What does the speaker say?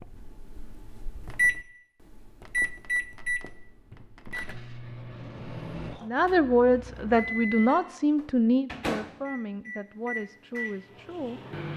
In other words, that we do not seem to need for affirming that what is true